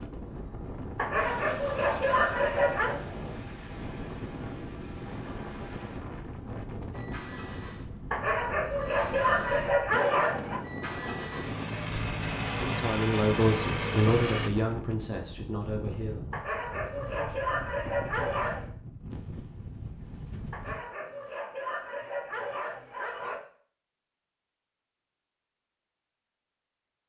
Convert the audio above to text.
Sometime in low voices, in order that the young princess should not overhear them.